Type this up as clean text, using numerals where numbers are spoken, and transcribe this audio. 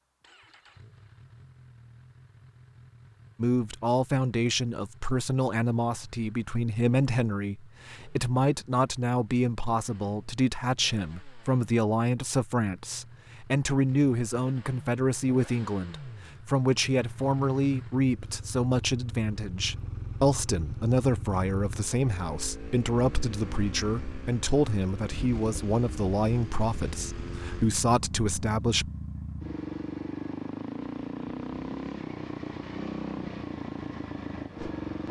moved all foundation of personal animosity between him and Henry, it might not now be impossible to detach him from the alliance of France and to renew his own confederacy with England, from which he had formerly reaped so much advantage. Elston, another friar of the same house, interrupted the preacher and told him that he was one of the lying prophets who sought to establish